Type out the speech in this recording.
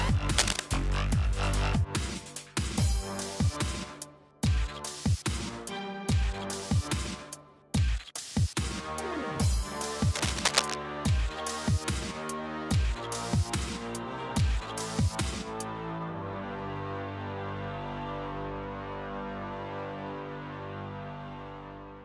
(no speech)